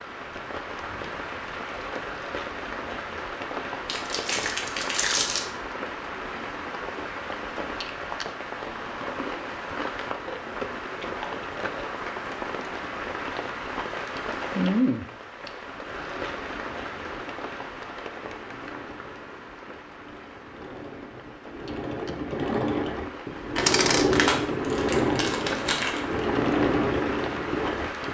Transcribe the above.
(no speech)